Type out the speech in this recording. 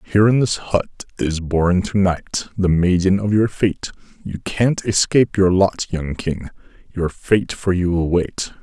Here in this hut is born tonight the maiden of your fate. You can't escape your lot, young king. Your fate for you will wait.